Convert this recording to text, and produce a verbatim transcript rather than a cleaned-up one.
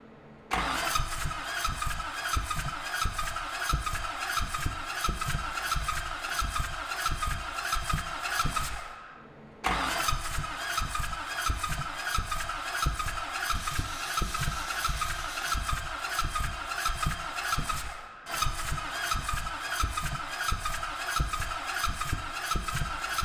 (no speech)